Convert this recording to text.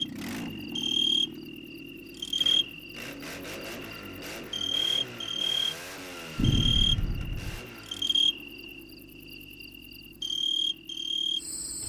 (no speech)